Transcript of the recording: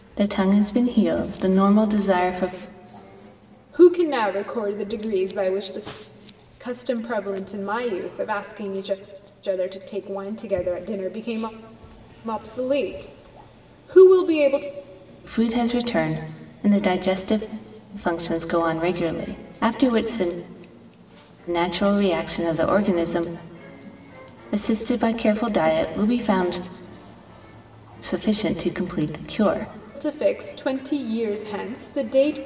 The tongue has been healed. The normal desire for... Who can now record the degrees by which the custom prevalent in my youth of asking each other to take wine together at dinner became obsolete? Who will be able to... Food has returned, and the digestive functions go on regularly, after which the natural reaction of the organism, assisted by careful diet, will be found sufficient to complete the cure. To fix 20 years hence the date